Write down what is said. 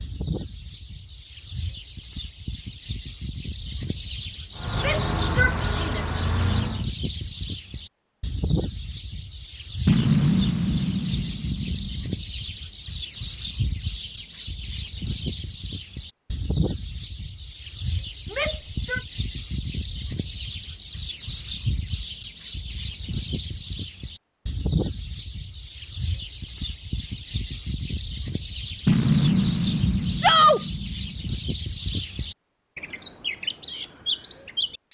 (no speech)